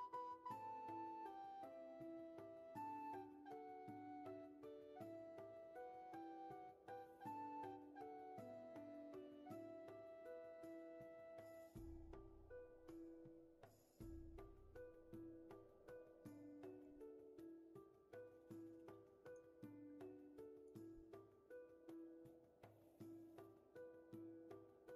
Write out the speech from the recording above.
(no speech)